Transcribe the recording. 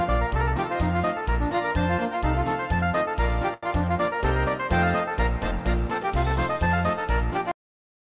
(no speech)